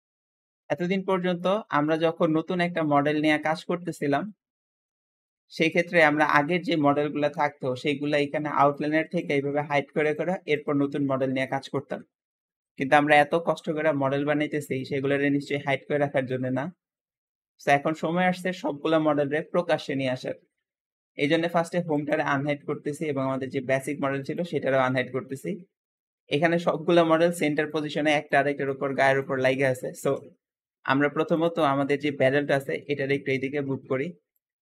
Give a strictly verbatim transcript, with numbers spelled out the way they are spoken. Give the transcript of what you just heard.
এতদিন পর্যন্ত আমরা যখন নতুন একটা মডেল নিয়ে কাজ করতেছিলাম, সেই ক্ষেত্রে আমরা আগের যে মডেলগুলো থাকতো সেগুলো এখানে আউটলাইনার থেকে এইভাবে হাইড করে করে এরপর নতুন মডেল নিয়ে কাজ করতাম। কিন্তু আমরা এত কষ্ট করে মডেল বানাইতেছি সেগুলোর নিশ্চয়ই হাইড করে রাখার জন্য না। তো এখন সময় আসছে সবগুলো মডেলের প্রকাশ্যে নিয়ে আসার। এই জন্য ফার্স্টে হোমটারে আনহাইড করতেছি এবং আমাদের যে বেসিক মডেল ছিল সেটারও আনহাইড করতেছি। এখানে সবগুলো মডেল সেন্টার পজিশনে একটা আরেকটার উপর গায়ের উপর লাগে আছে। সো আমরা প্রথমত আমাদের যে প্যানেলটা আছে এটার একটু এইদিকে মুভ করি।